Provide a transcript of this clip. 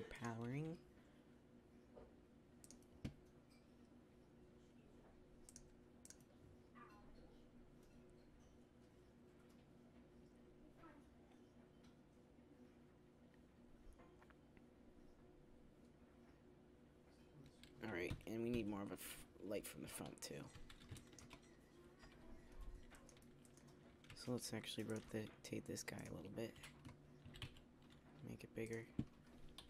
Powering. Alright, and we need more of a light from the front too. So let's actually rotate this guy a little bit. Make it bigger.